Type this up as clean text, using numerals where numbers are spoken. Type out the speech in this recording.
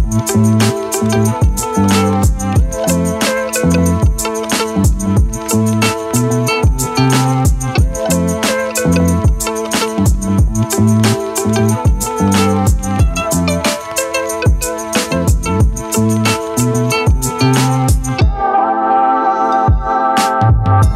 (no speech)